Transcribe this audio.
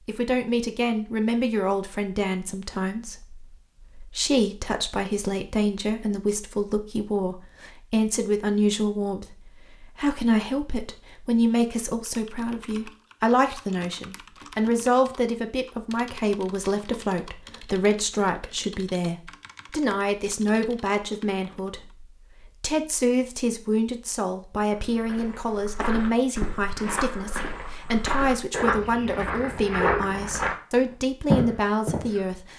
If we don't meet again, remember your old friend Dan sometimes." She, touched by his late danger and the wistful look he wore, answered with unusual warmth, "How can I help it, when you make us all so proud of you?" I liked the notion, and resolved that if a bit of my cable was left afloat, the red stripe should be there. Denied this noble badge of manhood, Ted soothed his wounded soul by appearing in collars of an amazing height and stiffness, and ties which were the wonder of all female eyes, so deeply in the bowels of the earth